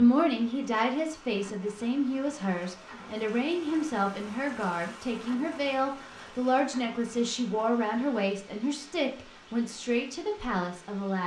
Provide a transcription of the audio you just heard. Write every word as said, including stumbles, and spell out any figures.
In the morning he dyed his face of the same hue as hers, and arraying himself in her garb, taking her veil, the large necklaces she wore round her waist, and her stick, went straight to the palace of Aladdin.